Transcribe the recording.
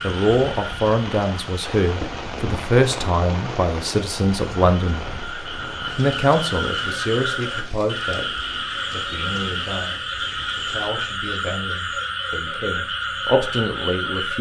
The roar of foreign guns was heard for the first time by the citizens of London. In the council it was seriously proposed that, if the enemy had died, the tower should be abandoned, but the king obstinately refused.